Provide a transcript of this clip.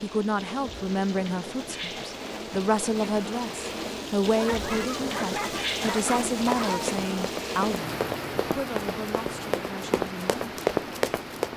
He could not help remembering her footsteps, the rustle of her dress, her way of holding her head, her decisive manner of saying, "Alva," the quiver of her nostril when she was alone.